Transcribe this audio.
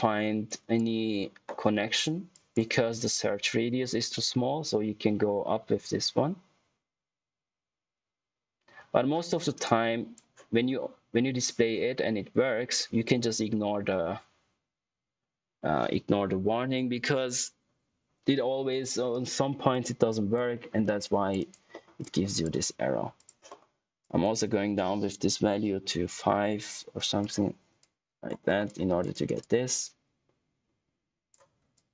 find any connection because the search radius is too small, so you can go up with this one. But most of the time, when you display it and it works, you can just ignore the warning, because it always, on some points it doesn't work, and that's why it gives you this error. I'm also going down with this value to 5 or something like that in order to get this.